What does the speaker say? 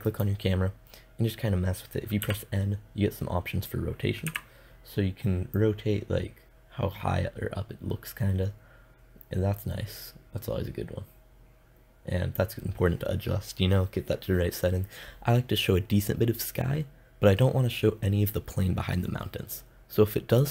click on your camera, and just kind of mess with it. If you press N, you get some options for rotation. So you can rotate like how high or up it looks kinda, and that's nice. That's always a good one. And that's important to adjust, you know, get that to the right setting. I like to show a decent bit of sky, but I don't want to show any of the plane behind the mountains. So if it does